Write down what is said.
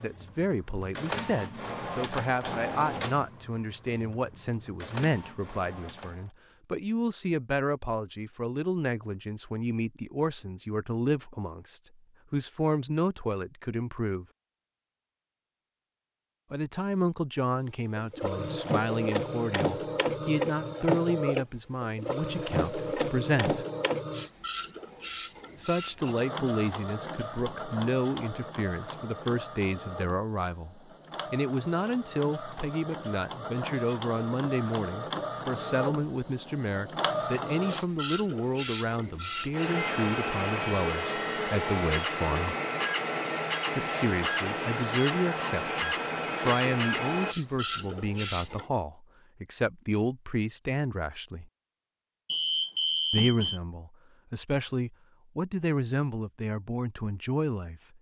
"That's very politely said, though perhaps I ought not to understand in what sense it was meant," replied Miss Vernon; "but you will see a better apology for a little negligence when you meet the Orsons you are to live amongst, whose forms no toilet could improve." By the time Uncle John came out to him, smiling and cordial, he had not thoroughly made up his mind which account to present. Such delightful laziness could brook no interference for the first days of their arrival, and it was not until Peggy McNutt ventured over on Monday morning for a settlement with Mr. Merrick that any from the little world around them dared intrude upon the dwellers at the Wegg farm. But seriously, I deserve your exception, for I am the only conversable being about the hall, except the old priest and Rashleigh. They resemble, especially, what do they resemble if they are born to enjoy life